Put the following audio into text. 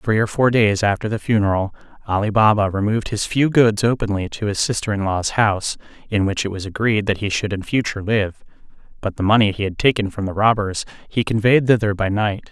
3 or 4 days after the funeral, Ali Baba removed his few goods openly to his sister-in-law's house, in which it was agreed that he should in future live. But the money he had taken from the robbers he conveyed thither by night.